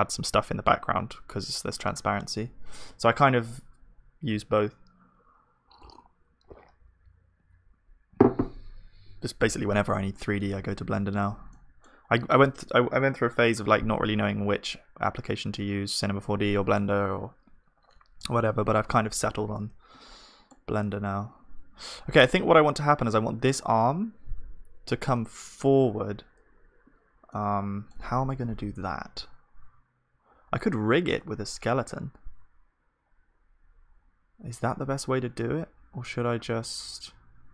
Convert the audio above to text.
add some stuff in the background because there's transparency. So I kind of use both. Just basically whenever I need 3D, I go to Blender now. I went through a phase of like not really knowing which application to use, Cinema 4D or Blender or whatever, but I've kind of settled on Blender now. Okay, I think what I want to happen is I want this arm to come forward. How am I going to do that? I could rig it with a skeleton. Is that the best way to do it? Or should I just...